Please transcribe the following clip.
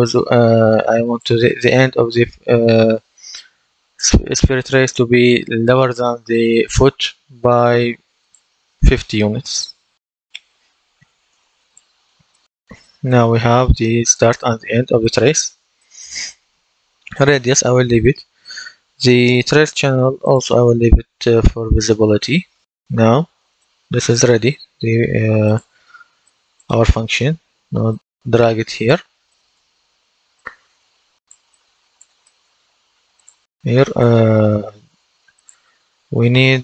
I want to the end of the spirit race to be lower than the foot by 50 units. Now we have the start and the end of the trace. Radius I will leave it. The trace channel also I will leave it for visibility. Now this is ready, our function. Now drag it here we need